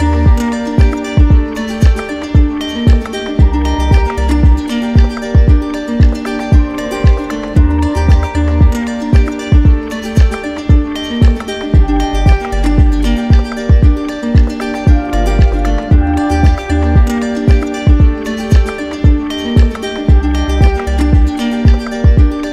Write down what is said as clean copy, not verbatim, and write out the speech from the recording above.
(no speech)